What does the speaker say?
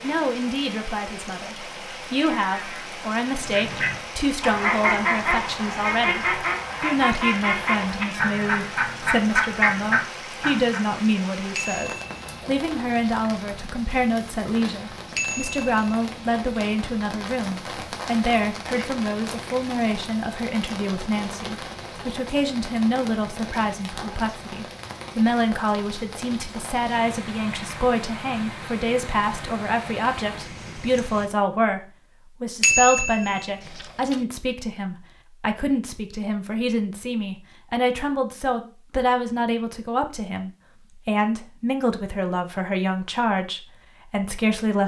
No, indeed, replied his mother. You have, or a mistake, too strong a hold on her affections already. Do not heed my friend, Miss Maylie, said Mr. Brownlow. He does not mean what he says. Leaving her and Oliver to compare notes at leisure, Mr. Brownlow led the way into another room, and there heard from Rose a full narration of her interview with Nancy, which occasioned him no little surprise and perplexity. The melancholy which had seemed to the sad eyes of the anxious boy to hang, for days past, over every object, beautiful as all were, was dispelled by magic. I didn't speak to him. I couldn't speak to him, for he didn't see me, and I trembled so that I was not able to go up to him. And, mingled with her love for her young charge, and scarcely less